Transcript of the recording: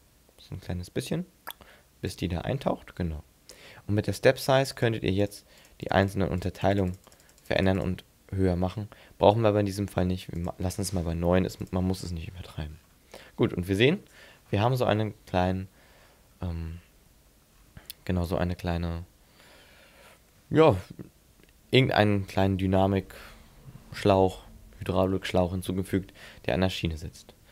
Das ist ein kleines bisschen, bis die da eintaucht, genau. Und mit der Step Size könntet ihr jetzt die einzelnen Unterteilungen verändern und höher machen. Brauchen wir aber in diesem Fall nicht. Wir lassen es mal bei 9, man muss es nicht übertreiben. Gut, und wir sehen, wir haben so einen kleinen, so eine kleine, ja, irgendeinen kleinen Dynamikschlauch, Hydraulikschlauch hinzugefügt, der an der Schiene sitzt.